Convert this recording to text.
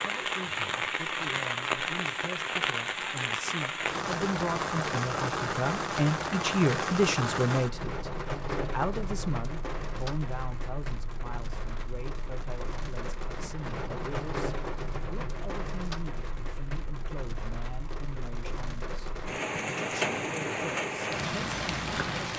the first picture and the sea had been brought from North Africa, and each year additions were made to it. Out of this mud, borne down thousands of miles from great fertile uplands proximity by rivers, grew everything needed to feed and clothe man and nourish animals.